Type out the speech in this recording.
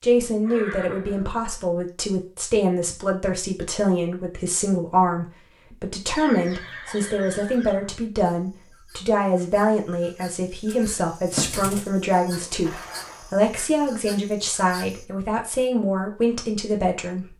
Jason knew that it would be impossible to withstand this bloodthirsty battalion with his single arm, but determined, since there was nothing better to be done, to die as valiantly as if he himself had sprung from a dragon's tooth. Alexey Alexandrovitch sighed, and without saying more, went into the bedroom.